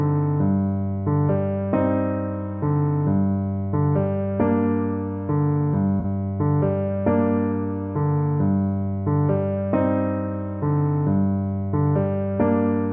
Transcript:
(no speech)